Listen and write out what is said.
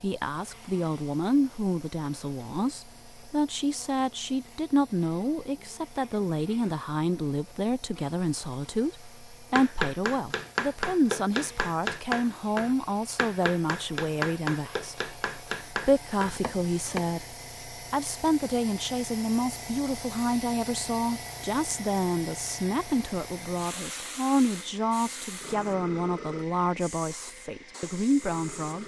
He asked the old woman who the damsel was, but she said she did not know, except that the lady and the hind lived there together in solitude, and paid her well. The prince, on his part, came home also very much wearied and vexed. "Becafico," he said, "I've spent the day in chasing the most beautiful hind I ever saw." Just then the snapping turtle brought his horny jaws together on one of the larger boy's feet. The green-brown frog